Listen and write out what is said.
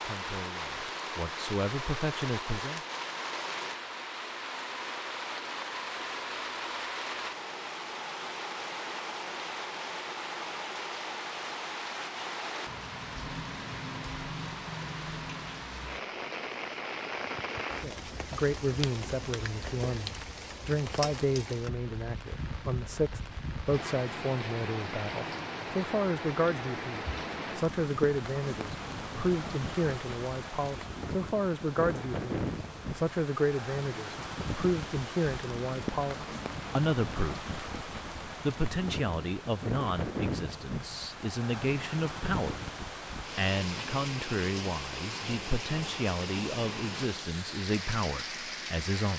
Whatsoever perfection is possessed. A great ravine separating the two armies. During 5 days they remained inactive. On the 6th, both sides formed in order of battle. So far as regards the opinion, such are the great advantages proved inherent in a wise policy. So far as regards the opinion, such are the great advantages proved inherent in a wise policy. Another proof. The potentiality of non-existence is a negation of power, and contrariwise, the potentiality of existence is a power, as is always.